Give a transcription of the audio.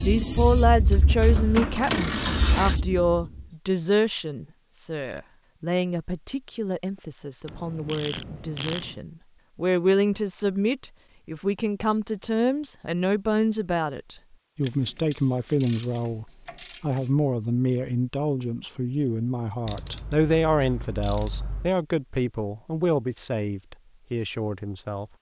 These poor lads have chosen me captain after your desertion, sir," laying a particular emphasis upon the word desertion. "We're willing to submit if we can come to terms, and no bones about it." "You've mistaken my feelings, Raoul. I have more than mere indulgence for you in my heart." "Though they are infidels, they are good people and will be saved," he assured himself.